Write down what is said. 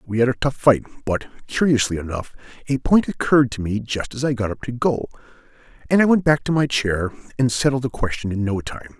We had a tough fight, but, curiously enough, a point occurred to me just as I got up to go, and I went back to my chair and settled the question in no time.